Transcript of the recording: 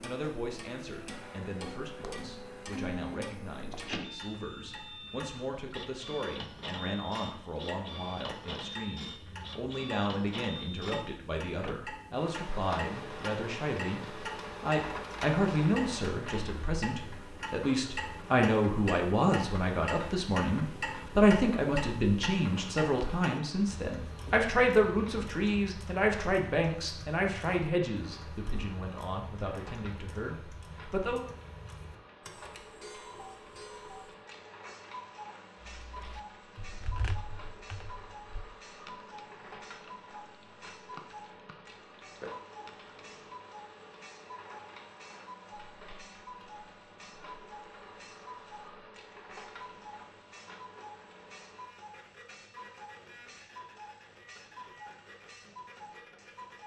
Another voice answered, and then the first voice, which I now recognized, Silver's, once more took up the story and ran on for a long while in a stream, only now and again interrupted by the other. Alice replied, rather shyly, I hardly know, sir, just at present. At least, I know who I was when I got up this morning, but I think I must have been changed several times since then. I've tried the roots of trees, and I've tried banks, and I've tried hedges, the pigeon went on without attending to her. But though...